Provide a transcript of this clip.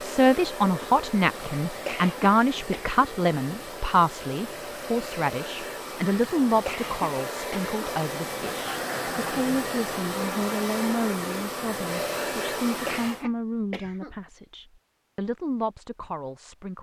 Serve it on a hot napkin and garnish with cut lemon, parsley, horseradish, and a little lobster coral sprinkled over the fish. The sailors listened and heard a low moaning and sobbing, which seemed to come from a room down the passage. A little lobster coral sprinkled